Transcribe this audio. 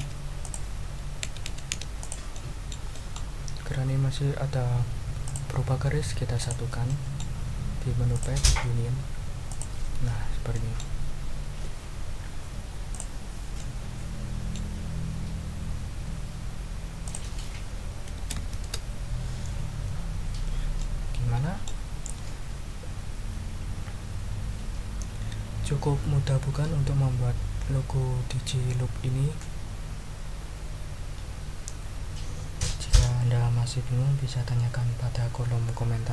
Karena ini masih ada berupa garis, kita satukan di menu pad union. Nah, seperti ini. Gimana? Cukup mudah bukan untuk membuat logo DigiLoop ini? Jika Anda masih bingung, bisa tanyakan pada kolom komentar.